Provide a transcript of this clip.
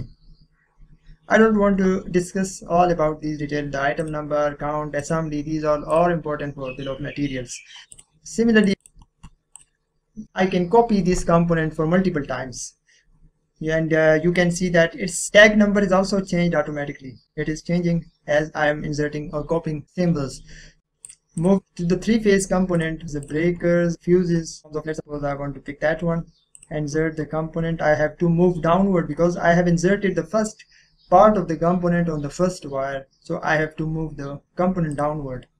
I don't want to discuss all about these details. The item number, count, assembly, these are all important for bill of materials. Similarly, I can copy this component for multiple times. And you can see that its tag number is also changed automatically. It is changing as I am inserting or copying symbols. Move to the three-phase component, the breakers, fuses. So let's suppose I want to pick that one. Insert the component. I have to move downward because I have inserted the first part of the component on the first wire. So I have to move the component downward.